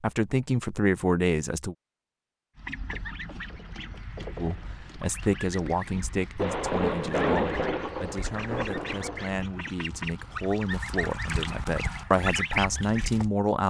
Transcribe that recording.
After thinking for 3 or 4 days as to as thick as a walking stick and 20 inches long, I determined that the best plan would be to make a hole in the floor under my bed, where I had to pass 19 mortal hours